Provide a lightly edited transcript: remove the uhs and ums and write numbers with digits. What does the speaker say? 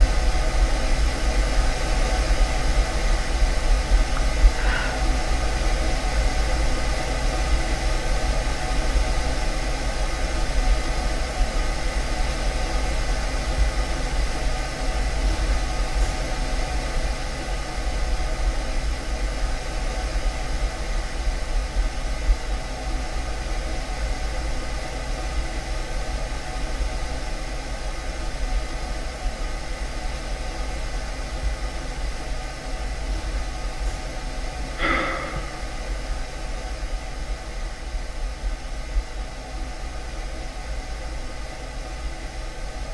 (no speech)